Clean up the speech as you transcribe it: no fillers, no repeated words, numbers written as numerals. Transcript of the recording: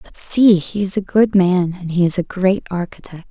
But see, he is a good man, and he is a great architect.